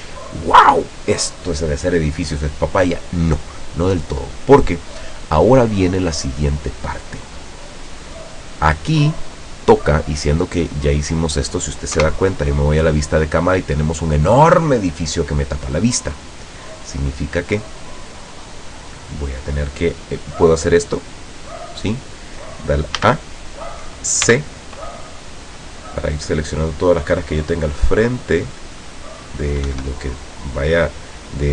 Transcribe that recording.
¡Wow! Esto es de hacer edificios de papaya. No, no del todo. Porque ahora viene la siguiente parte. Aquí toca, y siendo que ya hicimos esto, si usted se da cuenta, yo me voy a la vista de cámara y tenemos un enorme edificio que me tapa la vista. Significa que voy a tener que, puedo hacer esto, ¿sí? Dale a C para ir seleccionando todas las caras que yo tenga al frente de lo que vaya